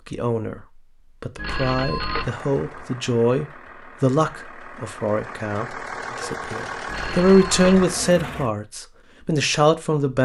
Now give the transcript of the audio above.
the owner, but the pride, the hope, the joy, the luck of Rory Cow disappeared. They were returned with sad hearts when the shout from the